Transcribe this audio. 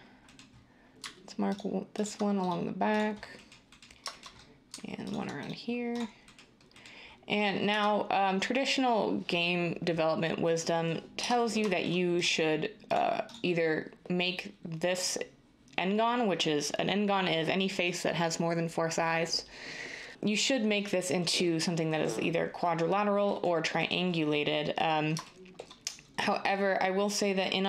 Let's mark this one along the back and one around here. And now traditional game development wisdom tells you that you should either make this N-gon, which is an N-gon is any face that has more than 4 sides. You should make this into something that is either quadrilateral or triangulated. However, I will say that in